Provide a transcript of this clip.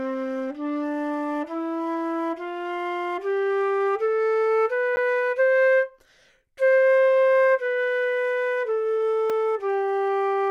(no speech)